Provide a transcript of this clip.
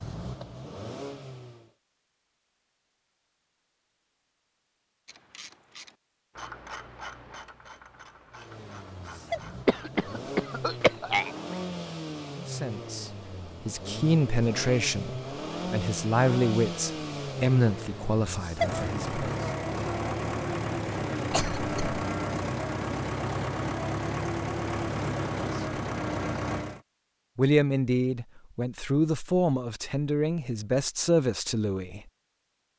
Sense, his keen penetration, and his lively wit eminently qualified him for his place. William, indeed, went through the form of tendering his best service to Louis.